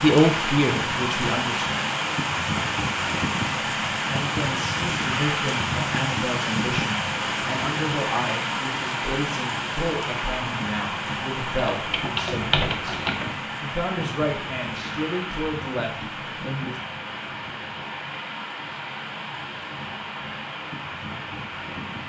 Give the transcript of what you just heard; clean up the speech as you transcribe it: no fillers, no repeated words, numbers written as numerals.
the old fear which we understand. And we can see the victim of Annabelle's ambition, and under her eye which was blazing full upon him now, with a bell instead of bullets. He found his right hand stealing toward the left when he was